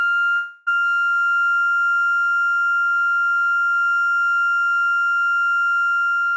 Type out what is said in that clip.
(no speech)